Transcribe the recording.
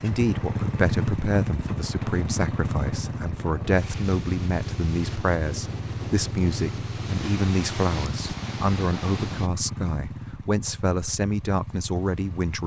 Indeed, what could better prepare them for the supreme sacrifice and for a death nobly met than these prayers, this music, and even these flowers, under an overcast sky, whence fell a semi-darkness already wintry?